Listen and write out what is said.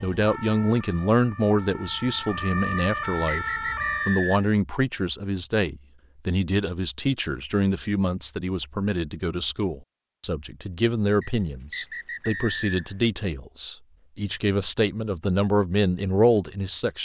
No doubt young Lincoln learned more that was useful to him in after life from the wandering preachers of his day than he did of his teachers during the few months that he was permitted to go to school. The subject had given their opinions. They proceeded to details. Each gave a statement of the number of men enrolled in his section.